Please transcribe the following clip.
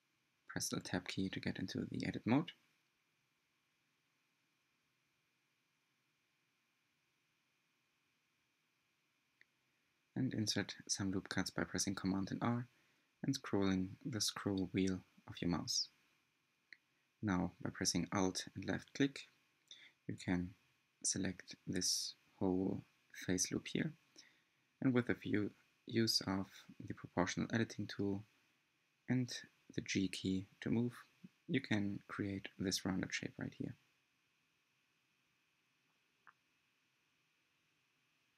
Press the Tab key to get into the edit mode. And insert some loop cuts by pressing Command and R and scrolling the scroll wheel of your mouse. Now, by pressing Alt and left click, you can select this whole phase loop here, and with the use of the proportional editing tool and the G key to move, you can create this rounded shape right here.